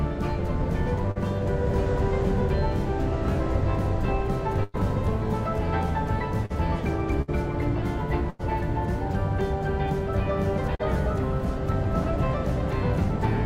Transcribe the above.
(no speech)